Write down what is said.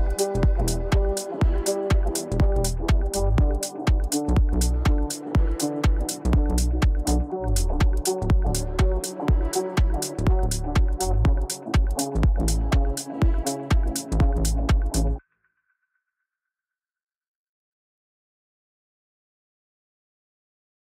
(no speech)